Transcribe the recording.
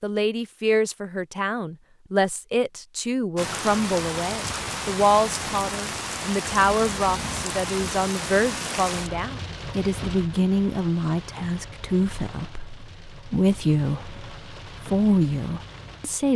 The lady fears for her town, lest it, too, will crumble away. The walls totter, and the tower rocks so that it is on the verge of falling down. It is the beginning of my task too, Philip. With you. For you. Say